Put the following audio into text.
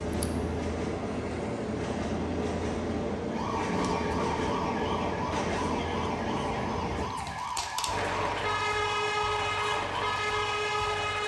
(no speech)